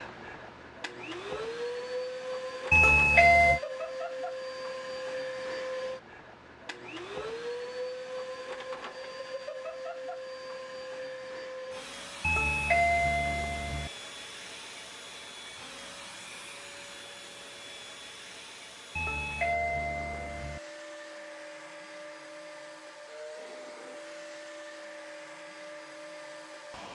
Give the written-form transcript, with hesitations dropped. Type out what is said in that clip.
(no speech)